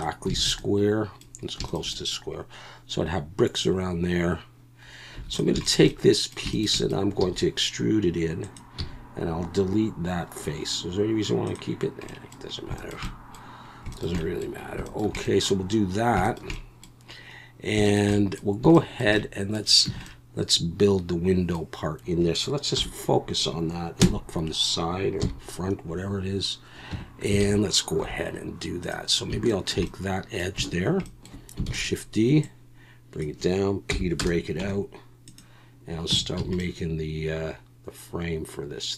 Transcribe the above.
exactly square. It's close to square. So I'd have bricks around there. So I'm going to take this piece and I'm going to extrude it in, and I'll delete that face. Is there any reason I want to keep it? It doesn't matter. Doesn't really matter. Okay, so we'll do that, and we'll go ahead and let's build the window part in there. So let's just focus on that and look from the side or front, whatever it is, and let's go ahead and do that. So maybe I'll take that edge there, Shift D, bring it down, P to break it out, and I'll start making the frame for this